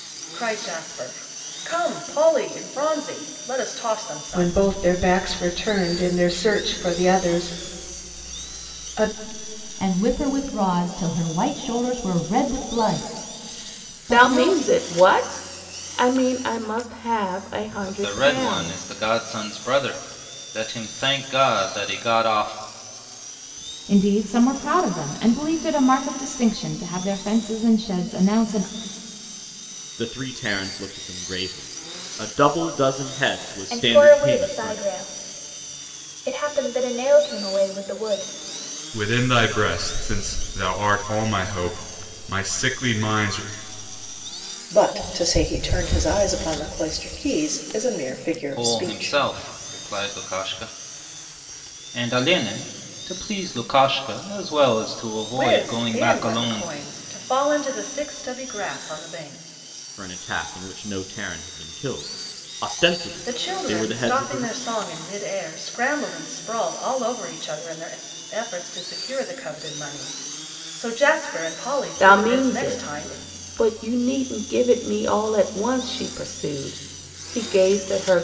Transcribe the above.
cried Jasper. Come, Polly and Phronsie, let us toss them some. When both their backs were turned in their search for the others, and whip her with rods till her white shoulders were red with blood. That means it, what? I mean, I must have 100 The red one is the godson's brother. Let him thank God that he got off. Indeed, some were proud of them, and believed it a mark of distinction to have their fences and sheds announce an... The 3 Terrans looked at them gravely. A double dozen heads was standing payment. And tore away the side rail. It happened that a nail came away with the wood. Within thy breast, since thou art all my hope, my sickly mind's... But to say he turned his eyes upon the cloister keys is a mere figure of speech. Himself, replied Lukashka. And Olenin, to please Lukashka, as well as to avoid going back alone. To fall into the thick stubby grass on the bank. For an attack in which no Terran had been killed. Ostensibly, the children, they were the heads stopping their song in mid-air, scrambled and sprawled all over each other in their efforts to secure the coveted money. So Jasper and Polly said this next time. But you needn't give it me all at once, she pursued. He gazed at her